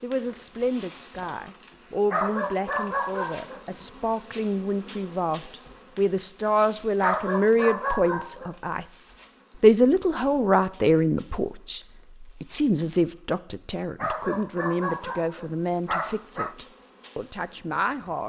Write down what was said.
There was a splendid sky, all blue, black and silver, a sparkling wintry vault, where the stars were like a myriad points of ice. There's a little hole right there in the porch. It seems as if Dr. Tarrant couldn't remember to go for the man to fix it, or touch my heart.